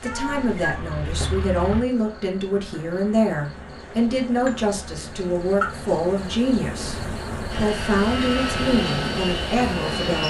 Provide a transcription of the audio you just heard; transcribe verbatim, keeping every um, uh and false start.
At the time of that notice, we had only looked into it here and there, and did no justice to a work full of genius, profound in its meaning and of admirable fidelity.